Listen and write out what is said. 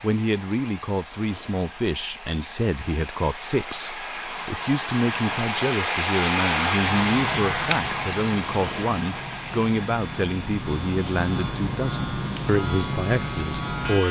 when he had really caught 3 small fish and said he had caught 6. It used to make him quite jealous to hear a man who he knew for a fact had only caught 1 going about telling people he had landed 24. It was by accident, or